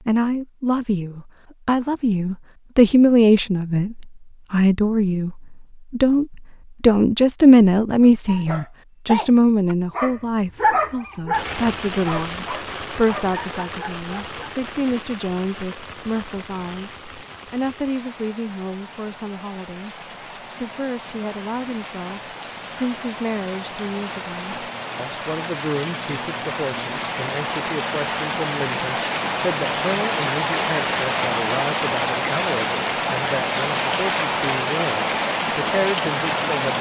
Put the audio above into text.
And I love you. I love you. The humiliation of it. I adore you. Don't. Just a minute. Let me stay here. Just a moment in a whole life. Elsa. That's a good one. Burst out the secretary, fixing Mr. Jones with mirthless eyes. Enough that he was leaving home for a summer holiday. The first he had allowed himself since his marriage 3 years ago. One of the grooms who took the horses, in answer to a question from Lincoln, said that Colonel and Mrs. Hampshire had arrived about an hour ago, and that one of the horses being wrong, the carriage in which they had